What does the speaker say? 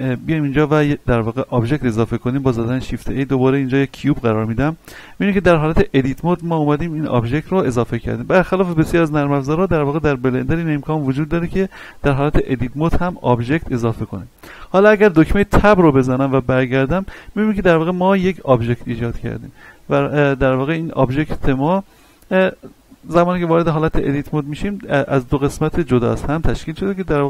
بیایم اینجا و در واقع آبجکت اضافه کنیم. با زدن شیفت A دوباره اینجا یک کیوب قرار میدم. میبینید که در حالت ادیت مود ما اومدیم این آبجکت رو اضافه کردیم. برخلاف بسیار از نرم افزارها در واقع در بلندر این امکان وجود داره که در حالت ادیت مود هم آبجکت اضافه کنیم. حالا اگر دکمه تب رو بزنم و برگردم میبینید که در واقع ما یک آبجکت ایجاد کردیم و در واقع این آبجکت ما زمانی که وارد حالت ادیت مود میشیم از دو قسمت جدا از هم تشکیل شده که در